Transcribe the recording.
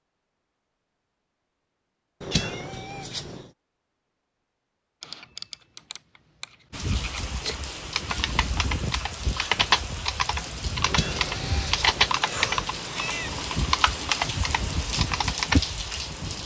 (no speech)